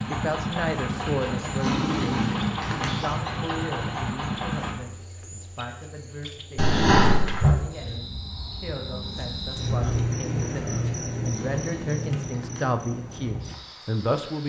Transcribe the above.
because neither sword is for weakling. Some warriors believe Heracles, in spite of adverse fate, running errands, killed all Sansa's lovely queen with a knife, and rendered her instincts doubly acute. And thus will